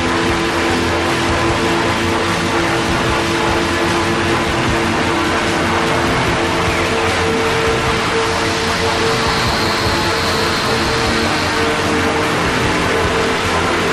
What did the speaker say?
(no speech)